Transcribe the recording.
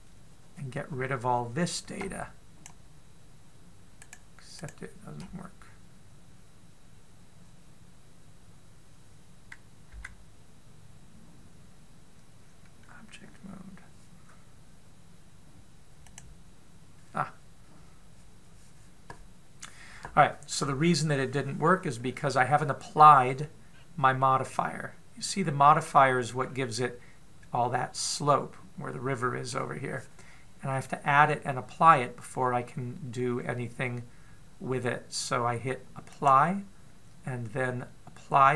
and get rid of all this data. Except it doesn't work. Object mode. All right, so the reason that it didn't work is because I haven't applied my modifier. You see, the modifier is what gives it all that slope where the river is over here. And I have to add it and apply it before I can do anything with it. So I hit apply and then apply